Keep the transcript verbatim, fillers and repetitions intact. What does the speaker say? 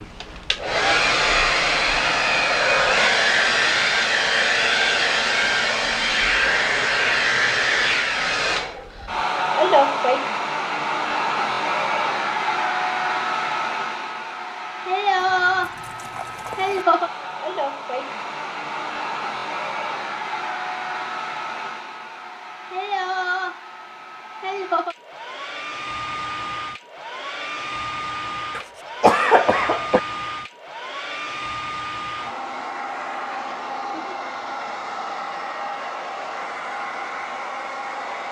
Hold on, wait. Hello. Hello. Hold on, wait. Hello. Hello.